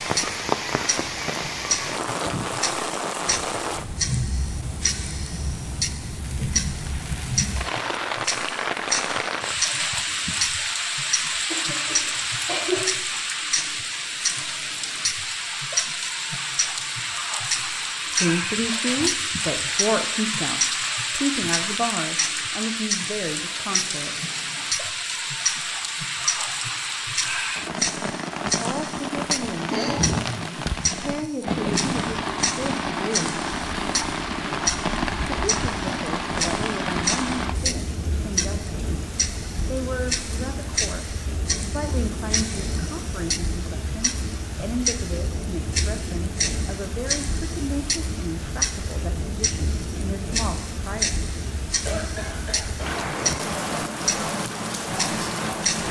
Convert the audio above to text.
3 but 4 himself, peeping out of the bars and looking very disconsolate. All together in the Harry is pretty good to do. The pieces of the fish, however, were by no means finished and dusty. They were rather coarse, slightly inclined to coppery in complexion, and indicative in expression of a very pertinacious and intractable disposition in their small proprieties.